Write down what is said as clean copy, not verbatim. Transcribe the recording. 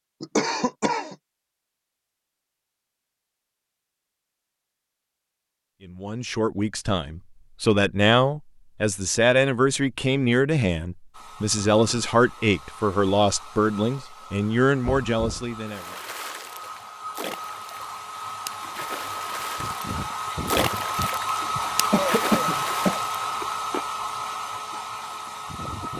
In one short week's time, so that now, as the sad anniversary came nearer to hand, Mrs. Ellis's heart ached for her lost birdlings and yearned more jealously than ever.